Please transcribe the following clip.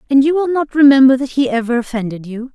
and you will not remember that he ever offended you.